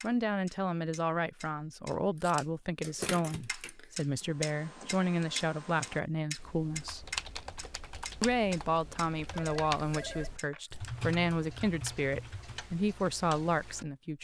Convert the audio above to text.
"Run down and tell him it is all right, Franz, or old Dot will think it is stolen," said Mr. Bear, joining in the shout of laughter at Nan's coolness. "Hooray!" bawled Tommy from the wall on which he was perched, for Nan was a kindred spirit, and he foresaw larks in the future.